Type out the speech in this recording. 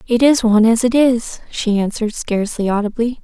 "It is one as it is," she answered scarcely audibly.